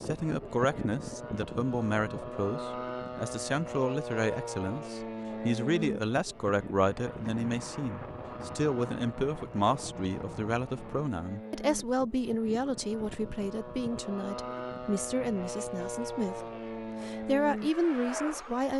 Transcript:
Setting up correctness, that humble merit of prose, as the central literary excellence, he is really a less correct writer than he may seem, still with an imperfect mastery of the relative pronoun. It as well be in reality what we played at Being tonight, Mr. and Mrs. Nelson Smith. There are even reasons why I